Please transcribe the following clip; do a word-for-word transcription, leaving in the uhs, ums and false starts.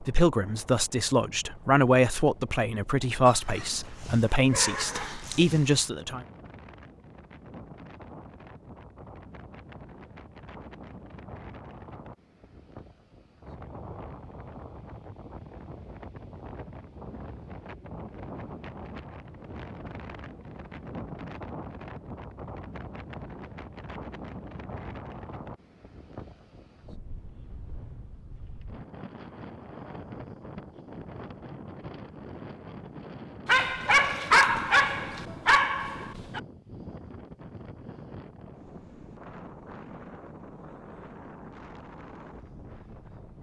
The pilgrims, thus dislodged, ran away athwart the plain at a pretty fast pace, and the pain ceased, even just at the time.